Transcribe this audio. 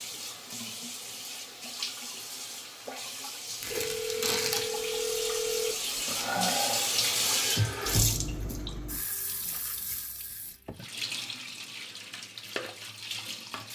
(no speech)